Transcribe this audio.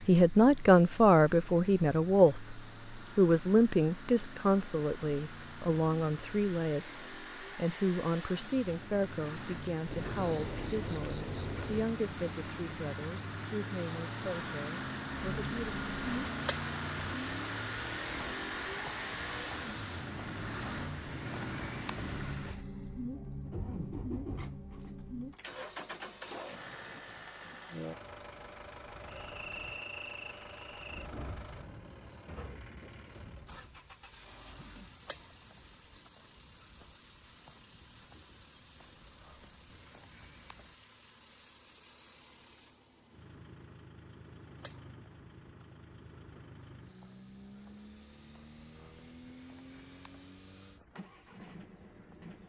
He had not gone far before he met a wolf, who was limping disconsolately along on 3 legs, and who, on perceiving Ferko, began to howl dismally. The youngest of the 3 brothers, whose name was Ferko, was a beautiful